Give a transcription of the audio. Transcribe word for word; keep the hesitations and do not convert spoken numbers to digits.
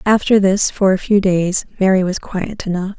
After this, for a few days, Mary was quiet enough.